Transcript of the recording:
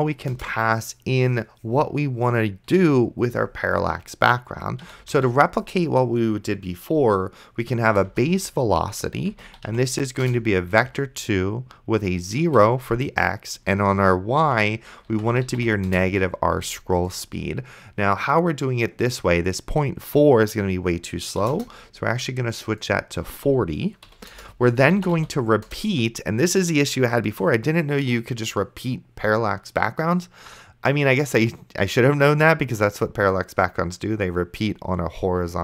we can pass in what we want to do with our parallax background. So to replicate what we did before, we can have a base velocity, and this is going to be a vector 2 with a 0 for the x, and on our y, we want it to be our negative r scroll speed. Now how we're doing it this way, this 0.4 is going to be way too slow, so we're actually going to switch that to 40. We're then going to repeat, and this is the issue I had before. I didn't know you could just repeat parallax backgrounds. I mean, I guess I should have known that because that's what parallax backgrounds do. They repeat on a horizontal